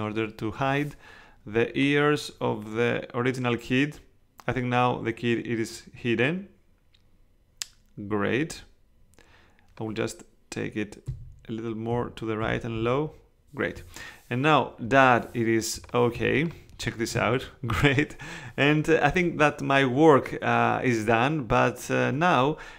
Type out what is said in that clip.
in order to hide the ears of the original kid. I think now the kid is hidden. Great. I will just take it a little more to the right and low. Great. And now dad, it is okay. Check this out. Great. And I think that my work is done, but now